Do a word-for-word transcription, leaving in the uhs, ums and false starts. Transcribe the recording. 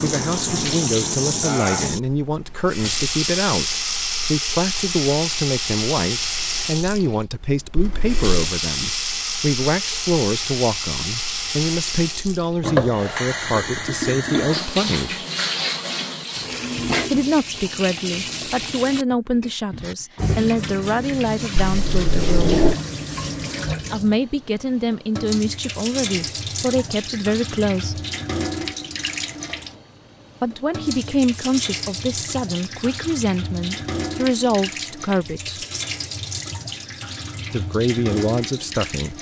a house with windows to let the light in, and you want curtains to keep it out. We've plastered the walls to make them white, and now you want to paste blue paper over them. We've waxed floors to walk on, and you must pay two dollars a yard for a carpet to save the oak plank. He did not speak readily, but he went and opened the shutters, and let the ruddy light of dawn fill the room. I've maybe getting them into a mischief already, for they kept it very close. But when he became conscious of this sudden, quick resentment, he resolved to curb it. Of gravy and wads of stuffing,